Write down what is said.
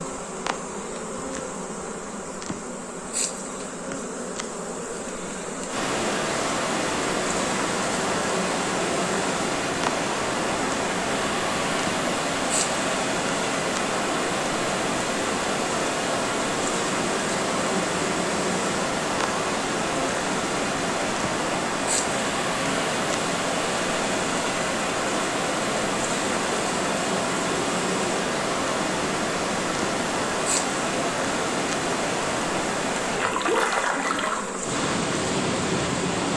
(no speech)